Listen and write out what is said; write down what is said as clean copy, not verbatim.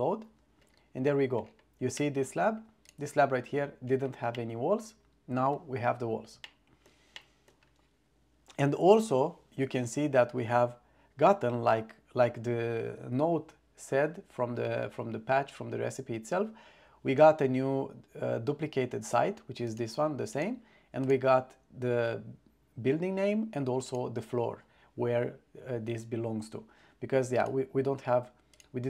load, and there we go. You see this slab right here didn't have any walls. Now we have the walls. And also you can see that we have gotten, like the note said from the patch, from the recipe itself, we got a new duplicated site, which is this one, the same, and we got the building name and also the floor where this belongs to, because yeah, we didn't